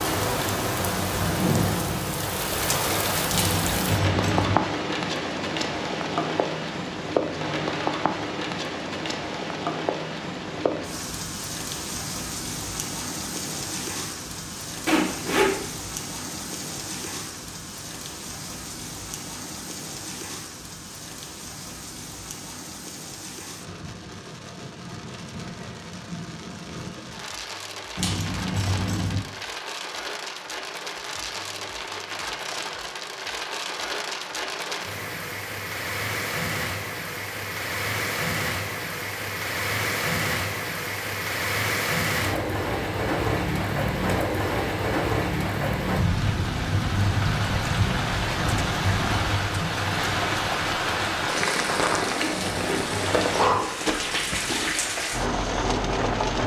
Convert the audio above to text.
(no speech)